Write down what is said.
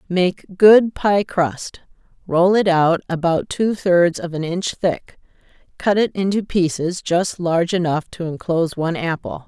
Make good pie crust. Roll it out about 2/3 of an inch thick. Cut it into pieces just large enough to enclose 1 apple.